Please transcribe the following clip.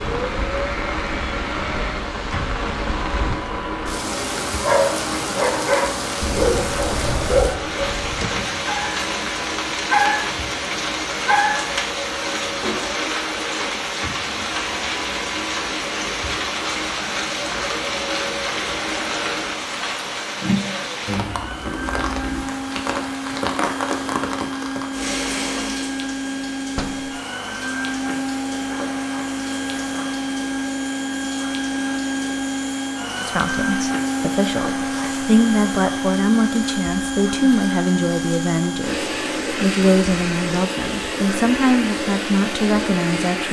Falcons. Official. Thinking that but for an unlucky chance, they too might have enjoyed the advantages, which rose over my love them, and sometimes reflect not to recognize our